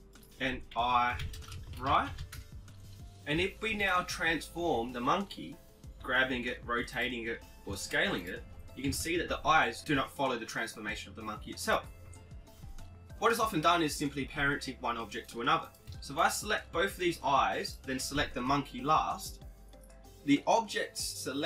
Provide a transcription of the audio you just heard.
and eye, right? And if we now transform the monkey, grabbing it, rotating it, or scaling it, you can see that the eyes do not follow the transformation of the monkey itself. What is often done is simply parenting one object to another. So if I select both of these eyes, then select the monkey last, the objects selected